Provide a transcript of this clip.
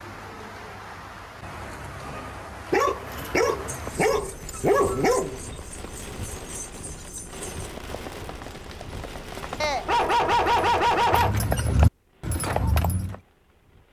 (no speech)